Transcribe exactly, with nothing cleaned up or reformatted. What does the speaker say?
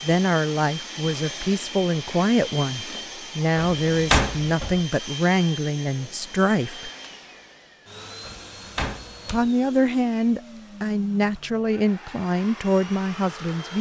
Then our life was a peaceful and quiet one. Now there is nothing but wrangling and strife. On the other hand, I naturally incline toward my husband's view.